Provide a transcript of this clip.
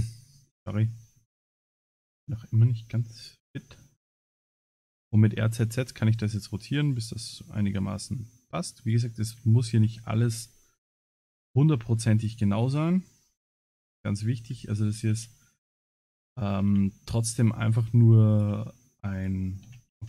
Sorry. Noch immer nicht ganz fit. Und mit RZZ kann ich das jetzt rotieren, bis das einigermaßen passt. Wie gesagt, es muss hier nicht alles 100%ig genau sein. Ganz wichtig. Also das hier ist trotzdem einfach nur ein